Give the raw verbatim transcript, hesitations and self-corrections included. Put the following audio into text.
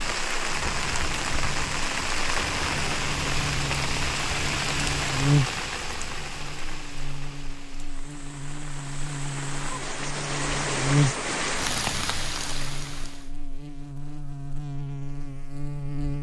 (no speech)